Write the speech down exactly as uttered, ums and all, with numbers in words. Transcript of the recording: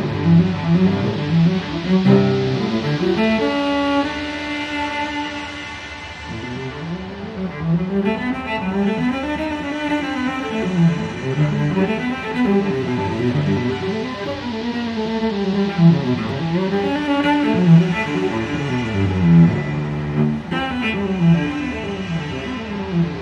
(no speech)